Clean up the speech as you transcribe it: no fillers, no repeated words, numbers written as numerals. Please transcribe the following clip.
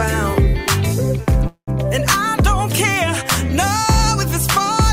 (no speech)